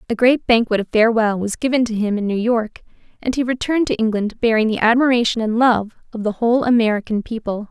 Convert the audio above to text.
A great banquet of farewell was given to him in New York, and he returned to England bearing the admiration and love of the whole American people.